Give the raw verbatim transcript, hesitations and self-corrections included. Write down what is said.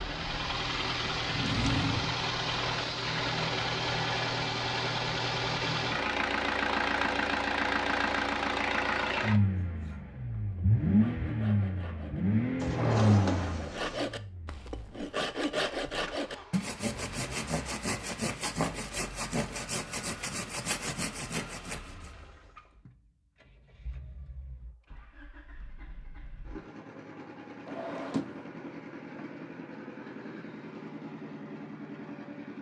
(no speech)